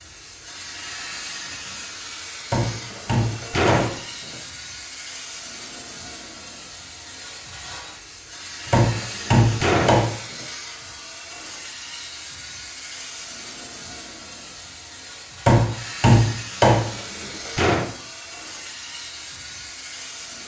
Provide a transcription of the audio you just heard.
(no speech)